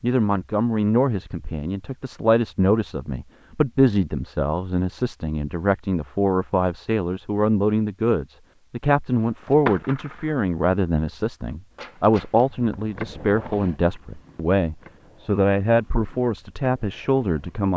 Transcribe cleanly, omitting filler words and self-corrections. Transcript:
Neither Montgomery nor his companion took the slightest notice of me, but busied themselves in assisting and directing the 4 or 5 sailors who were unloading the goods. The captain went forward, interfering rather than assisting. I was alternately despairful and desperate, so that I had perforce to tap his shoulder to come